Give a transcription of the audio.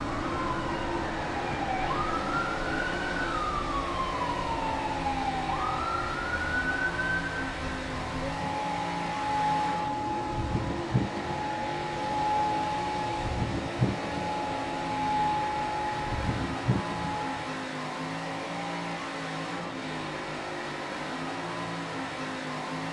(no speech)